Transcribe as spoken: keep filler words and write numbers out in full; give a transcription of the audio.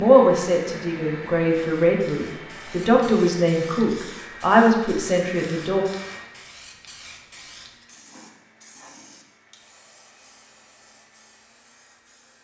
More were sent to dig a grave for Redwood. The doctor was named Cook. I was put sentry at the door.